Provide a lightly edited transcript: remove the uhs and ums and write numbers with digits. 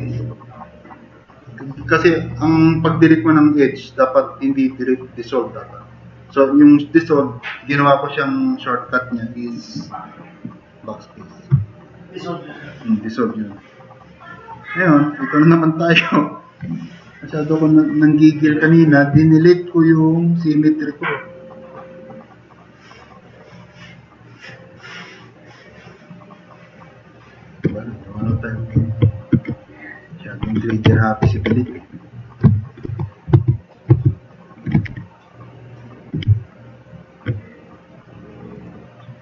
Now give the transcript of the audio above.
Kasi ang pag-delete mo ng edge, dapat hindi delete dissolve dapat. So yung dissolve, ginawa ko siyang shortcut niya is backspace. Dissolve yun. Ngayon, ito na naman tayo. Masyado ko nanggigil kanina, dinelete ko yung symmetry ko. Ano tayo? Masyadong trigger happy si Philip.